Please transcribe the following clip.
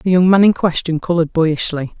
The young man in question coloured boyishly.